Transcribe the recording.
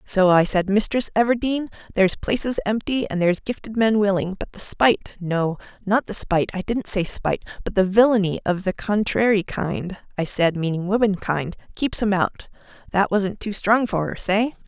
So I said, Mistress Everdene, there's places empty, and there's gifted men willing, but the spite, no, not the spite, I didn't say spite, but the villainy of the contrary kind, I said, meaning womankind, keeps 'em out. That wasn't too strong for her, say?